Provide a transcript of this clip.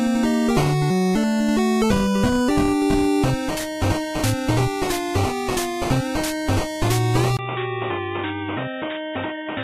(no speech)